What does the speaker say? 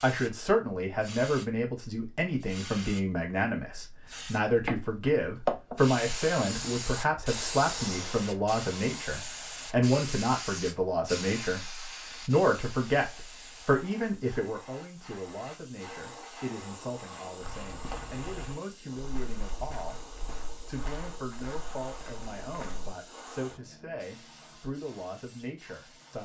I should certainly have never been able to do anything from being magnanimous, neither to forgive, for my assailant would perhaps have slapped me from the laws of nature, and one cannot forgive the laws of nature, nor to forget, for even if it were owing to the laws of nature, it is insulting all the same. And what is most humiliating of all, to blame for no fault of my own, but, so to say, through the laws of nature.